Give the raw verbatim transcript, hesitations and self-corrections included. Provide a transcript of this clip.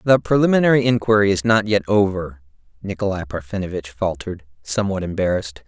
"The preliminary inquiry is not yet over," Nikolai Parfenovitch faltered, somewhat embarrassed.